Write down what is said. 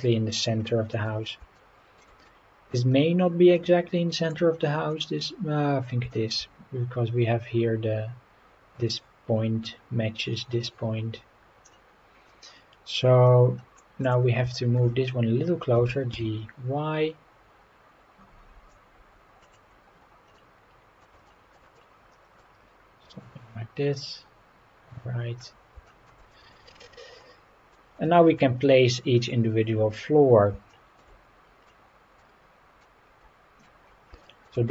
in the center of the house. This may not be exactly in the center of the house. I think it is, because we have here this point matches this point. So now we have to move this one a little closer. GY. Something like this. Right. And now we can place each individual floor. So